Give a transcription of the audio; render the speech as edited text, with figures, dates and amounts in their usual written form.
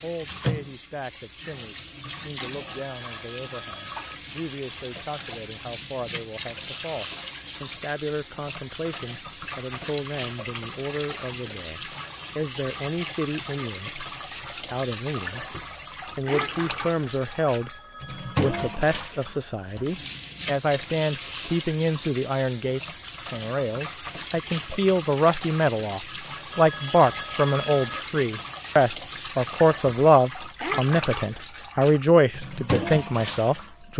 Whole steady stacks of chimneys seem to look down as they overhang, deviously calculating how far they will have to fall. Constabulary contemplation had until then been the order of the day. Is there any city out of England, in which these terms are held with the pest of society? As I stand peeping in through the iron gates and rails, I can peel the rusty metal off, like bark from an old tree. Rest are courts of love omnipotent. I rejoice to bethink myself